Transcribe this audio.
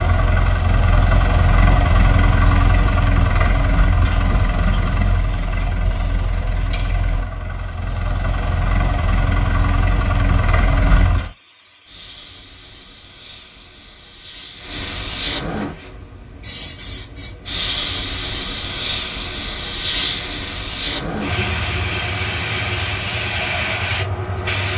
(no speech)